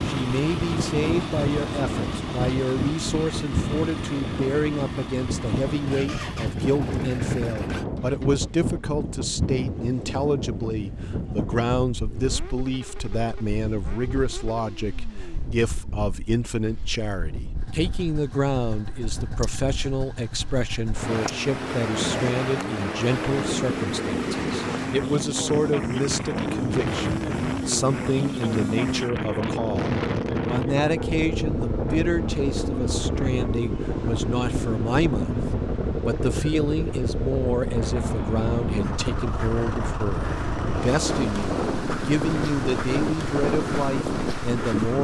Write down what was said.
She may be saved by your efforts, by your resource and fortitude bearing up against the heavy weight of guilt and failure. But it was difficult to state intelligibly the grounds of disbelief to that man of rigorous logic, if of infinite charity. Taking the ground is the professional expression for a ship that is stranded in gentle circumstances. It was a sort of mystic conviction, something in the nature of a call. On that occasion, the bitter taste of a stranding was not for my mouth, but the feeling is more as if the ground had taken hold of her, investing you, giving you the daily bread of life and the more